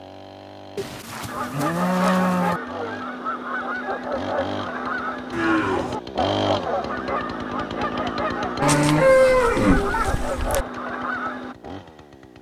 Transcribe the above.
(no speech)